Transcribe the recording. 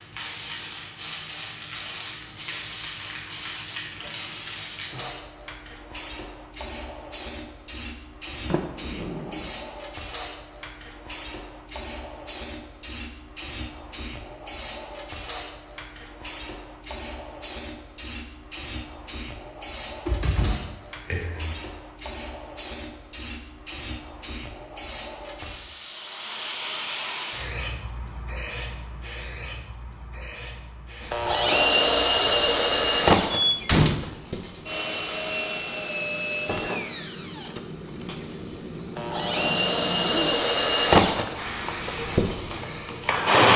(no speech)